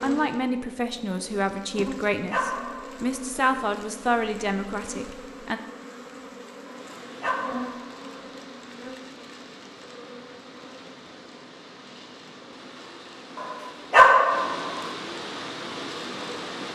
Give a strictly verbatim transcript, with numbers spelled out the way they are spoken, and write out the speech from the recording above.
Unlike many professionals who have achieved greatness, Mister Southard was thoroughly democratic and